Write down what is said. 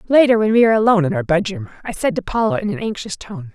Later, when we were alone in our bedroom, I said to Paula in an anxious tone,